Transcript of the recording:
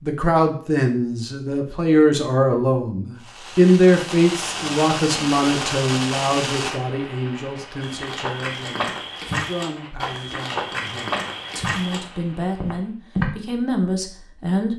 The crowd thins, the players are alone. In their fates, raucous monotone, loud with gaudy angels, tinsel cherubim, drum pounds out. Multiple Batmen became members, and